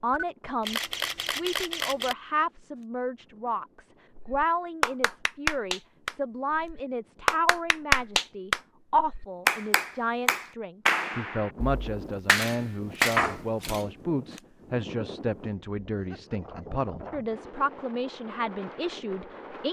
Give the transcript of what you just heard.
On it comes, sweeping over half-submerged rocks, growling in its fury, sublime in its towering majesty, awful in its giant strength. He felt much as does a man who, shod with well-polished boots, has just stepped into a dirty, stinking puddle. After this proclamation had been issued,